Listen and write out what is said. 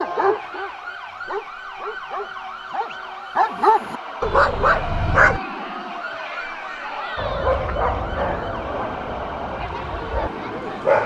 (no speech)